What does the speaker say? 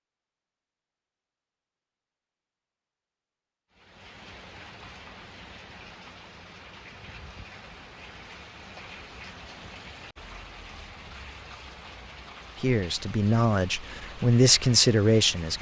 Appears to be knowledge when this consideration is